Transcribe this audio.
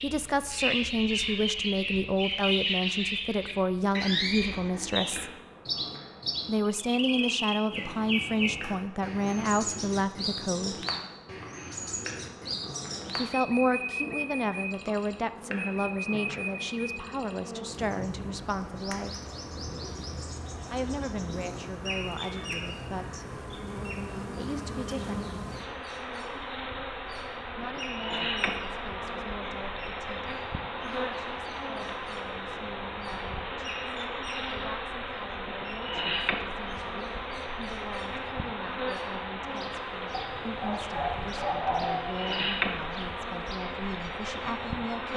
He discussed certain changes he wished to make in the old Elliott mansion to fit it for a young and beautiful mistress. They were standing in the shadow of the pine-fringed point that ran out to the left of the cove. He felt more acutely than ever that there were depths in her lover's nature that she was powerless to stir into responsive life. I have never been rich or very well educated, but it used to be different. Not even Mary's face was more delicately tinted. He wore a chaste color of hair and smooth, mother-like cheeks. The waxen pallor were no trace of diseased wrinkles, and the long, curving mouth was of intense beauty. An instant whispered to her where and how he had spent the afternoon, for she offered him no